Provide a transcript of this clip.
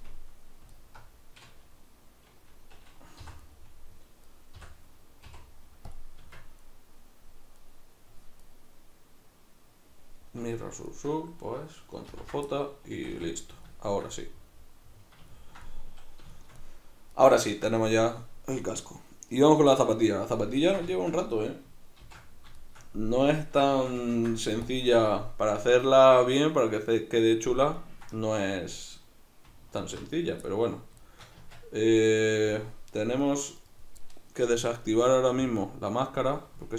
Mirror sub, pues control J y listo. Ahora sí. Ahora sí, tenemos ya el casco. Y vamos con la zapatilla. La zapatilla nos lleva un rato, No es tan sencilla. Para hacerla bien, para que quede chula, no es tan sencilla, pero bueno. Tenemos que desactivar ahora mismo la máscara, porque